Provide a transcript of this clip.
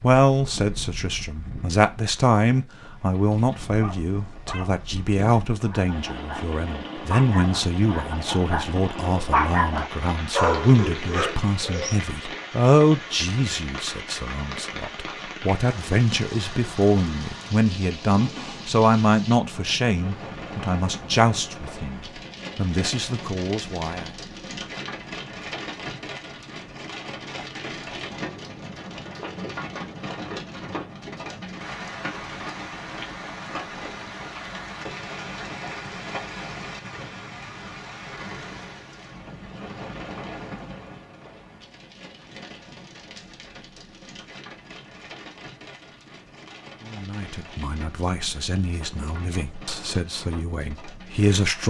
Well, said Sir Tristram, as at this time I will not fail you till that ye be out of the danger of your enemy. Then when Sir Uwaine saw his lord Arthur lie on the ground so wounded he was passing heavy, Oh Jesu, said Sir Launcelot, what adventure is befallen me? When he had done, so I might not for shame, but I must joust with him, and this is the cause why my advice as any is now living, said Sir Uwaine. He is a strong